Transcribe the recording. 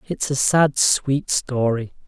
It's a sad, sweet story.